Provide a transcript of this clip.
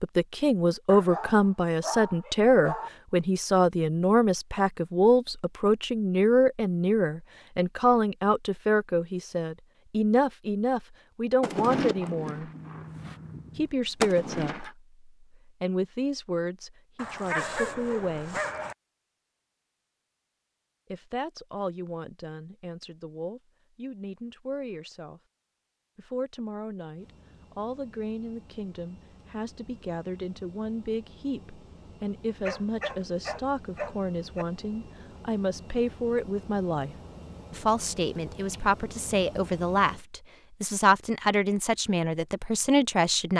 But the king was overcome by a sudden terror when he saw the enormous pack of wolves approaching nearer and nearer, and calling out to Ferko, he said, "Enough, enough, we don't want any more. Keep your spirits up." And with these words, he trotted quickly away. "If that's all you want done," answered the wolf, "you needn't worry yourself. Before tomorrow night, all the grain in the kingdom has to be gathered into one big heap, and if as much as a stalk of corn is wanting, I must pay for it with my life." A false statement, it was proper to say over the left. This was often uttered in such manner that the person addressed should not